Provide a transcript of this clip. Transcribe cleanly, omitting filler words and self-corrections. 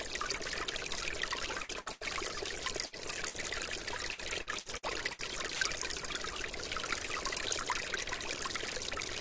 (no speech)